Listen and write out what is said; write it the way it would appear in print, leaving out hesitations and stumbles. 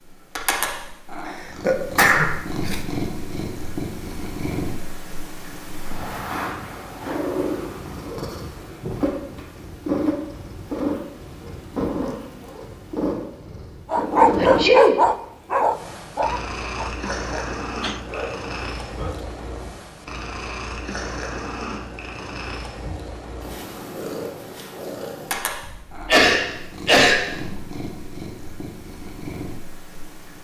(no speech)